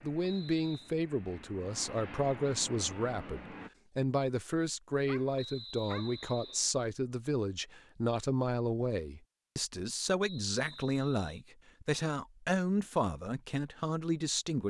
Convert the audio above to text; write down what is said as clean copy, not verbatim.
The wind being favorable to us, our progress was rapid, and by the first gray light of dawn we caught sight of the village not a mile away. Sisters so exactly alike that our own father cannot hardly distinguish